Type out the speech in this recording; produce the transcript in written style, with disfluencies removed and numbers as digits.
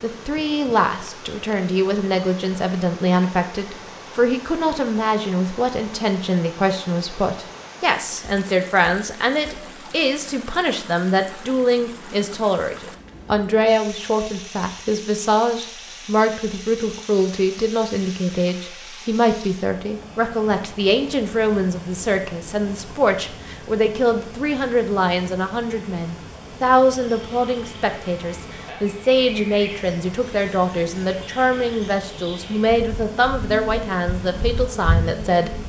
The 3 last, returned he, with a negligence evidently unaffected, for he could not imagine with what intention the question was put. Yes, answered Franz, and it is to punish them that duelling is tolerated. Andrea was short and fat. His visage, marked with brutal cruelty, did not indicate age. He might be 30. Recollect the ancient Romans of the circus, and the sport where they killed 300 lions and 100 men. 1,000 applauding spectators, the sage matrons who took their daughters, and the charming vestals who made with the thumb of their white hands the fatal sign that said,